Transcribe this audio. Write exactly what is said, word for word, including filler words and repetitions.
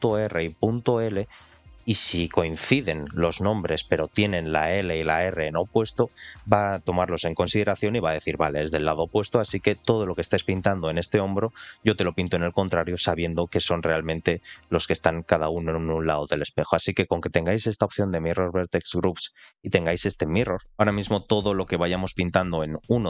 .r y .l, y si coinciden los nombres pero tienen la L y la R en opuesto, va a tomarlos en consideración y va a decir, vale, es del lado opuesto, así que todo lo que estés pintando en este hombro yo te lo pinto en el contrario, sabiendo que son realmente los que están cada uno en un lado del espejo. Así que con que tengáis esta opción de Mirror Vertex Groups y tengáis este mirror, ahora mismo todo lo que vayamos pintando en uno